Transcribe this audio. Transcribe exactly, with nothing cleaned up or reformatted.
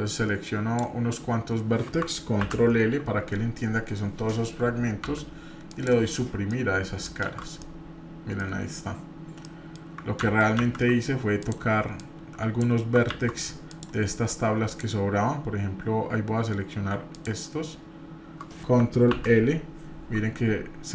Selecciono unos cuantos vertex, control L para que él entienda que son todos esos fragmentos y le doy suprimir a esas caras. Miren, ahí está. Lo que realmente hice fue tocar algunos vertex de estas tablas que sobraban. Por ejemplo, ahí voy a seleccionar estos, control L. Miren que